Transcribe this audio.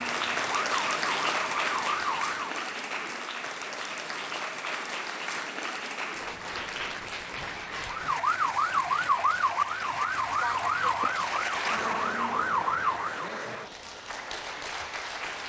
(no speech)